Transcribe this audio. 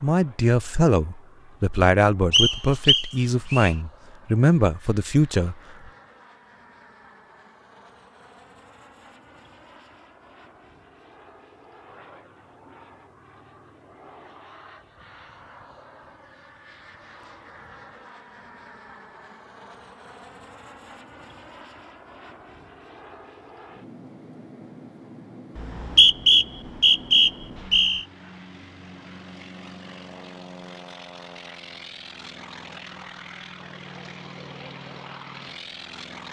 "My dear fellow," replied Albert with perfect ease of mind, "remember, for the future,